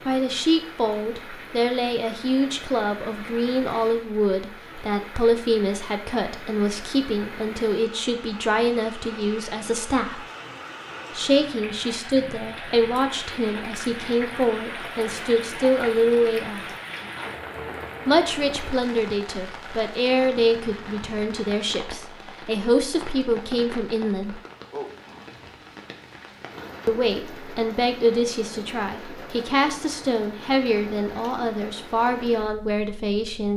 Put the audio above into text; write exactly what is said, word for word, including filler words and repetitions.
By the sheepfold there lay a huge club of green olive wood that Polyphemus had cut and was keeping until it should be dry enough to use as a staff. Shaking, she stood there and watched him as he came forward and stood still a little way off. Much rich plunder they took, but ere they could return to their ships, a host of people came from inland to wait and begged Odysseus to try. He cast a stone heavier than all others far beyond where the Phaeacians